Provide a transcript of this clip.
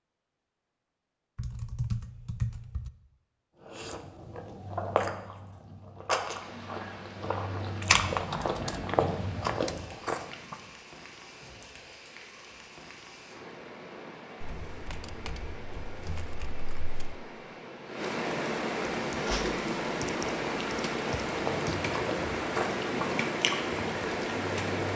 (no speech)